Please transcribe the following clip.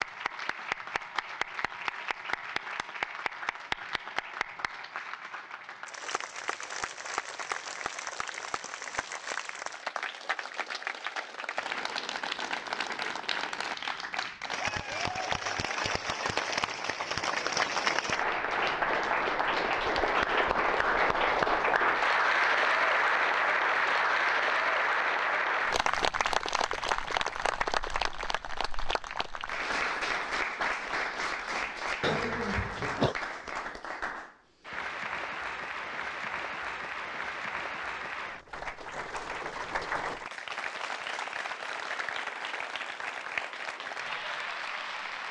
(no speech)